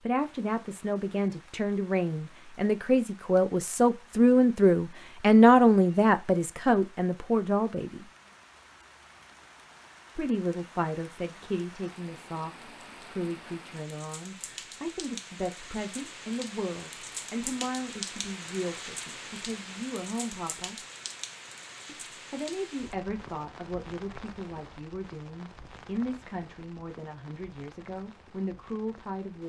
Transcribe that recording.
But after that the snow began to turn to rain, and the crazy quilt was soaked through and through, and not only that, but his coat and the poor doll baby. "Pretty little Fido," said Kitty, taking the soft, curly creature in her arms. "I think it's the best present in the world, and tomorrow is to be real Christmas, because you are home, Papa." Have any of you ever thought of what little people like you were doing in this country more than 100 years ago, when the cruel tide of war